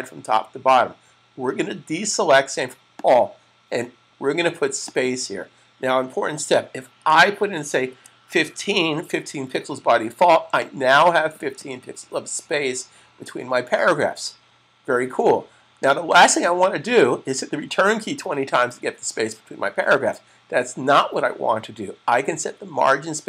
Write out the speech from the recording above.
from top to bottom. We're going to deselect St. Paul, and we're going to put space here. Now, important step, if I put in, say, 15 pixels by default, I now have 15 pixels of space between my paragraphs. Very cool. Now, the last thing I want to do is hit the return key 20 times to get the space between my paragraphs. That's not what I want to do. I can set the margin space